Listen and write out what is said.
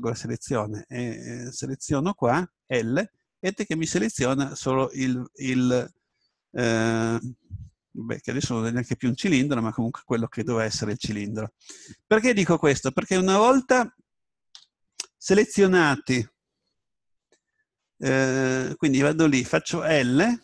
la selezione e seleziono qua L, vedete che mi seleziona solo che adesso non è neanche più un cilindro, ma comunque quello che doveva essere il cilindro. Perché dico questo? Perché una volta selezionati, quindi vado lì, faccio L,